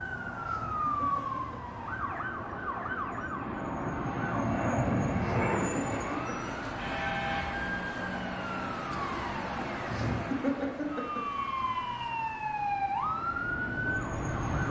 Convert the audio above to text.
(no speech)